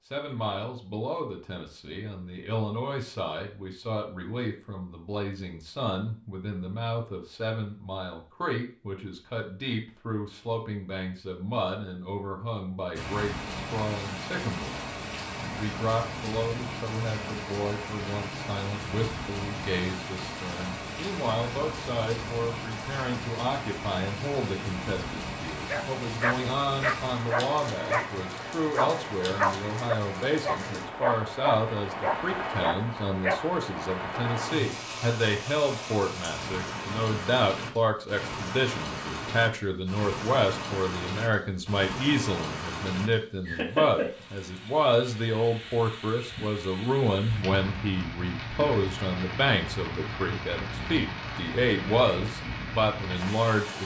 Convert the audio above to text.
7 miles below the Tennessee, on the Illinois side, we sought relief from the blazing sun within the mouth of 7 Mile Creek, which is cut deep through sloping banks of mud and overhung by great, sprawling sycamores. We dropped below the towhead the boy for once silent, wistfully gazed astern. Meanwhile, both sides were preparing to occupy and hold the contested field. What was going on upon the Wabash was true elsewhere in the Ohio basin, as far south as the creek towns on the sources of the Tennessee. Had they held Fort Massac, no doubt Clark's expedition to capture the Northwest for the Americans might easily have been nipped in the bud. As it was, the old fortress was a ruin when he reposed on the banks of the creek at its feet. The 8 was but an enlarged